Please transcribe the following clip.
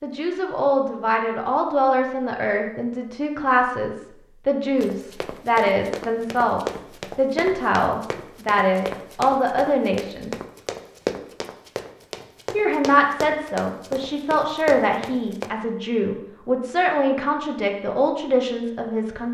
The Jews of old divided all dwellers on the earth into two classes, the Jews, that is, themselves, the Gentiles, that is, all the other nations. Peter had not said so, but she felt sure that he, as a Jew, would certainly contradict the old traditions of his country.